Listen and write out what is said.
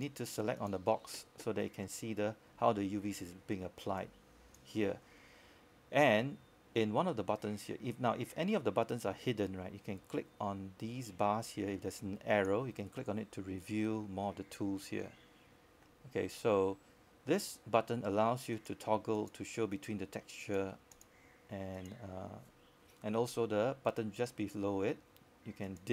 need to select on the box so that you can see how the UVs is being applied here. And in one of the buttons here, if any of the buttons are hidden, right, you can click on these bars here. If there's an arrow, you can click on it to reveal more of the tools here. Okay, so this button allows you to toggle to show between the texture and also the button just below it, you can